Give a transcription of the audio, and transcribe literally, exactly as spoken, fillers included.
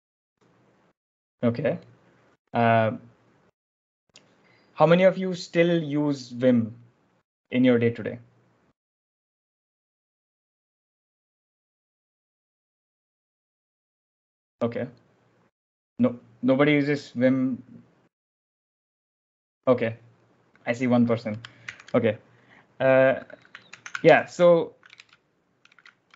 Okay. Uh, how many of you still use Vim in your day-to-day? Okay. No, nobody uses Vim. Okay. I see one person. Okay. Uh, yeah, so